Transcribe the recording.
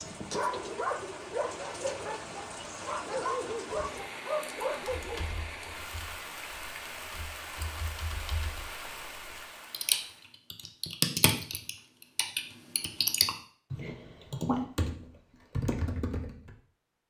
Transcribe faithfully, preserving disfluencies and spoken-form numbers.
(no speech)